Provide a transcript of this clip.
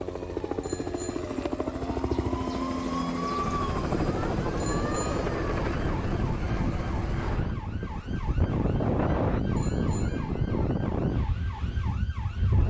(no speech)